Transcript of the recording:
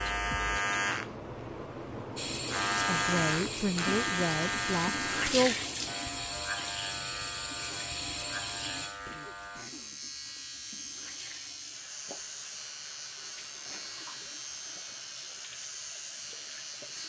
of gray, brindle, red, black, silver.